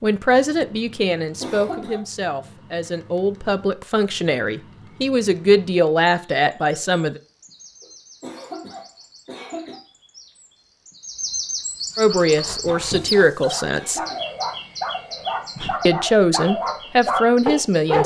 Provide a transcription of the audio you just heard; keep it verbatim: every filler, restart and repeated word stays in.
When President Buchanan spoke of himself as an old public functionary, he was a good deal laughed at by some of the opprobrious or satirical sense he had chosen, have thrown his millions